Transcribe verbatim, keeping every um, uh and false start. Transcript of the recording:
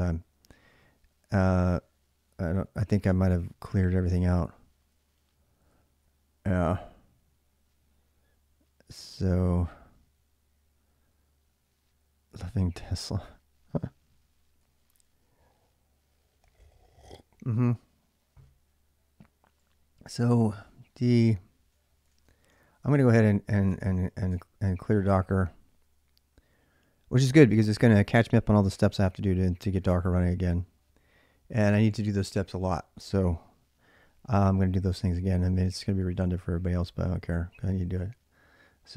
time. Uh, I don't. I think I might have cleared everything out. Yeah. So, loving Tesla. mm-hmm. So the I'm going to go ahead and and and and and clear Docker, which is good because it's going to catch me up on all the steps I have to do to to get Docker running again, and I need to do those steps a lot. So uh, I'm going to do those things again. I mean, it's going to be redundant for everybody else, but I don't care. I need to do it.